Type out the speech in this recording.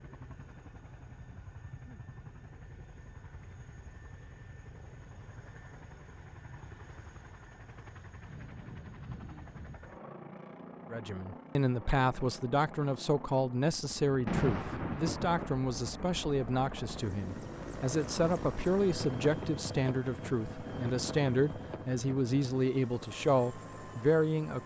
regimen. In the path was the doctrine of so-called necessary truth. This doctrine was especially obnoxious to him, as it set up a purely subjective standard of truth, and a standard, as he was easily able to show, varying